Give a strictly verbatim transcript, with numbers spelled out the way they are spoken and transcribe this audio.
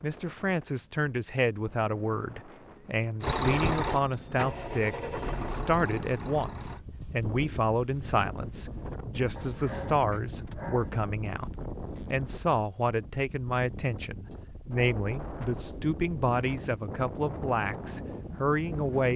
Mister Francis turned his head without a word, and, leaning upon a stout stick, started at once, and we followed in silence, just as the stars were coming out, and saw what had taken my attention, namely, the stooping bodies of a couple of blacks hurrying away